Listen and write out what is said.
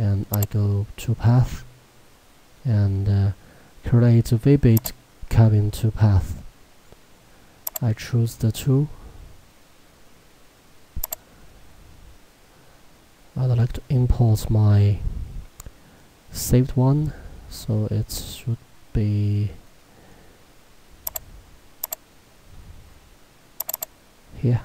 and I go to path and create VBit cabin to path. I choose the tool. I'd like to import my saved one, so it should be here.